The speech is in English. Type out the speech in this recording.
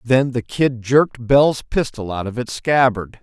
Then the kid jerked Belle's pistol out of its scabbard.